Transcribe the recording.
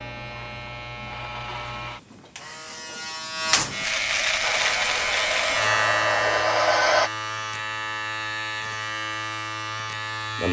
(no speech)